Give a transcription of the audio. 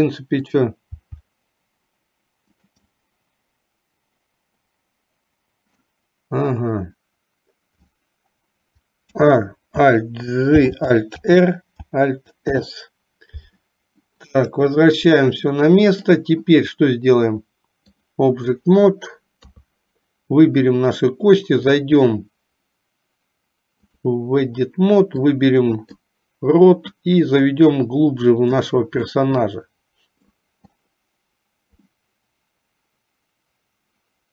принципе, ага. Alt-Z, Alt-R, Alt-S. Так, возвращаем все на место. Теперь что сделаем? Object Mode. Выберем наши кости, зайдем в Edit Mode, выберем род и заведем глубже в нашего персонажа.